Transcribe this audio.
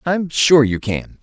I'm sure you can.